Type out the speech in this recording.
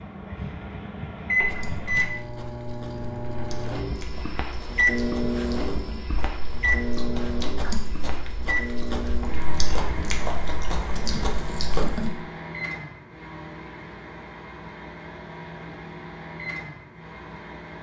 (no speech)